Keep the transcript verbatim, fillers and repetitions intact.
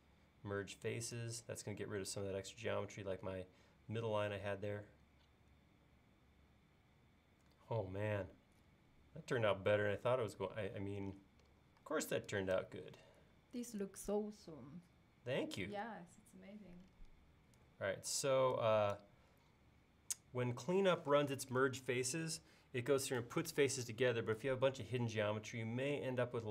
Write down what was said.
merge faces. That's going to get rid of some of that extra geometry, like my middle line I had there. Oh man, that turned out better than I thought it was going. I, I mean, of course that turned out good. This looks awesome. Thank you. Yes, it's amazing. All right, so uh, when cleanup runs its merge faces, it goes through and puts faces together, but if you have a bunch of hidden geometry, you may end up with